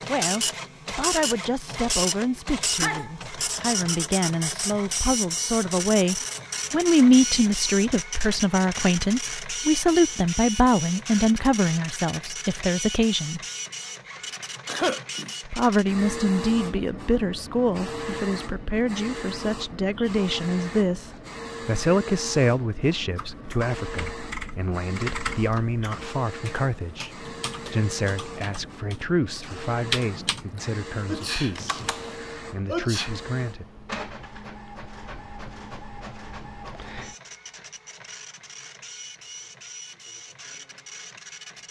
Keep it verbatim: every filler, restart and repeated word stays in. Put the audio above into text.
Well, thought I would just step over and speak to you. Hiram began in a slow, puzzled sort of a way. When we meet in the street a person of our acquaintance, we salute them by bowing and uncovering ourselves, if there is occasion. Poverty must indeed be a bitter school, if it has prepared you for such degradation as this. Basiliscus sailed with his ships to Africa, and landed the army not far from Carthage. Genseric asked for a truce for five days to consider terms of peace, and the truce was granted.